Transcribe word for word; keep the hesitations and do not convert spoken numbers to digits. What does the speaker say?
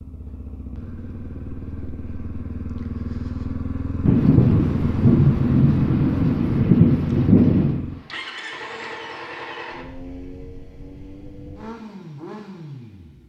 (no speech)